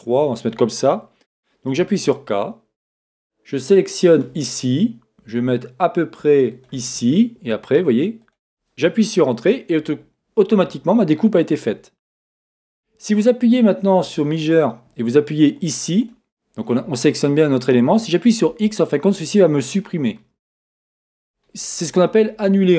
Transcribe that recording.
3, on va se mettre comme ça. Donc j'appuie sur K. Je sélectionne ici. Je vais mettre à peu près ici. Et après, vous voyez, j'appuie sur Entrée et automatiquement, ma découpe a été faite. Si vous appuyez maintenant sur Measure et vous appuyez ici, donc on sélectionne bien notre élément. Si j'appuie sur X, en fin de compte, celui-ci va me supprimer. C'est ce qu'on appelle annuler